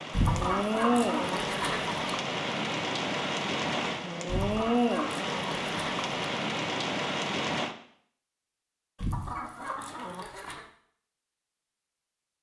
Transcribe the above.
(no speech)